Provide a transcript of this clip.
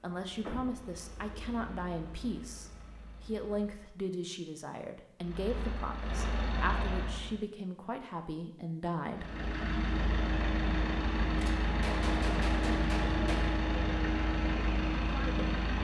Unless you promise this, I cannot die in peace. He at length did as she desired, and gave the promise, after which she became quite happy and died.